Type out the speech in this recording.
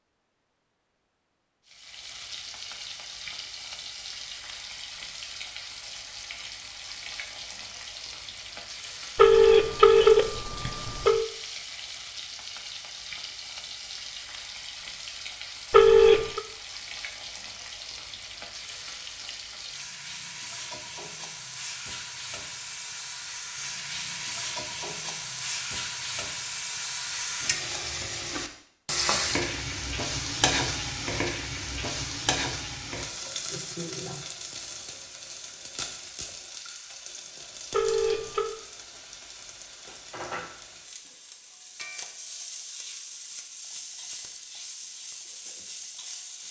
Bismillah.